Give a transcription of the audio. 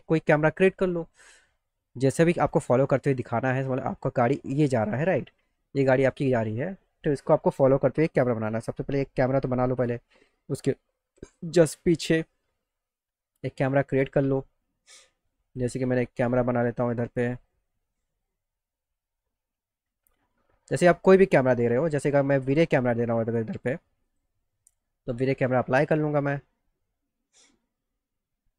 कोई camera create कर लो, जैसे भी आपको फॉलो करते हुए दिखाना है, मतलब आपका गाड़ी ये जा रहा है राइट, ये गाड़ी आपकी जा रही है, तो इसको आपको फॉलो करते हुए कैमरा बनाना है। सबसे पहले एक कैमरा तो बना लो, पहले उसके जस्ट पीछे एक कैमरा क्रिएट कर लो। जैसे कि मैंने एक कैमरा बना लेता हूँ इधर पे। जैसे आप कोई भी कैमरा दे रहे हो, जैसे कि मैं वीरे कैमरा दे रहा हूँ इधर पे, तो वीरे कैमरा अप्लाई कर लूँगा मैं।